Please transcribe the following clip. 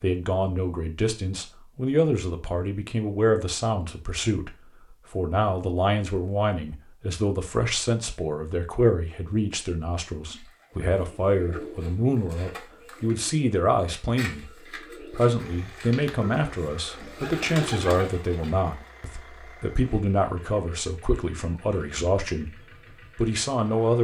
They had gone no great distance when the others of the party became aware of the sounds of pursuit, for now the lions were whining as though the fresh scent spoor of their quarry had reached their nostrils. We had a fire. When the moon were up, you would see their eyes plainly. Presently they may come after us, but the chances are that they will not, that people do not recover so quickly from utter exhaustion. But he saw no other